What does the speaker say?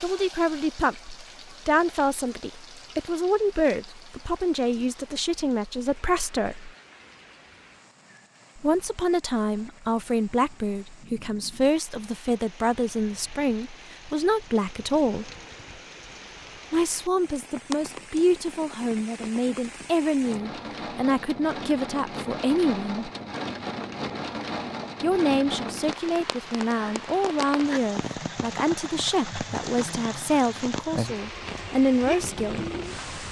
Doubledy-crabbedy-plump. Down fell somebody. It was a wooden bird. The popinjay used at the shooting matches at Presto. Once upon a time, our friend Blackbird, who comes first of the feathered brothers in the spring, was not black at all. My swamp is the most beautiful home that a maiden ever knew, and I could not give it up for anyone. Your name shall circulate with renown all round the earth, like unto the ship that was to have sailed from Corsair, and in Roeskilde.